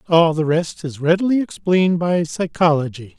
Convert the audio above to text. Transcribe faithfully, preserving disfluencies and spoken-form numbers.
All the rest is readily explained by psychology.